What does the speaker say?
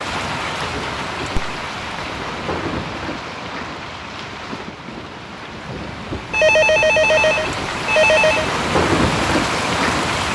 (no speech)